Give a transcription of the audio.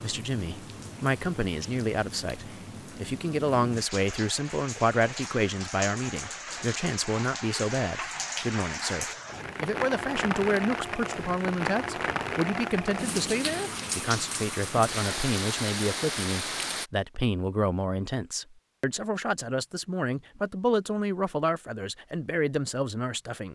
Mr. Jimmy, my company is nearly out of sight. If you can get along this way through simple and quadratic equations by our meeting, your chance will not be so bad. Good morning, sir. If it were the fashion to wear nooks perched upon women's hats, would you be contented to stay there? If you concentrate your thought on a pain which may be afflicting you, that pain will grow more intense. Fired several shots at us this morning, but the bullets only ruffled our feathers and buried themselves in our stuffing.